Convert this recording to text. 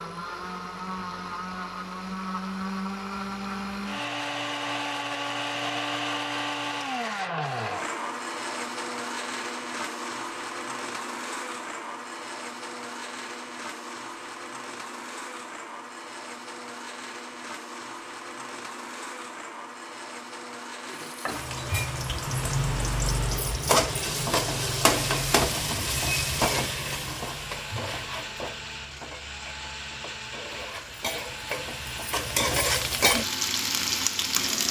(no speech)